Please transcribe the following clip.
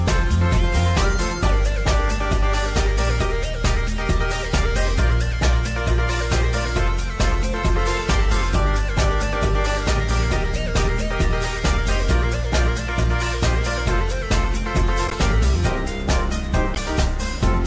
(no speech)